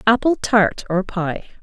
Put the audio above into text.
Apple tart or pie.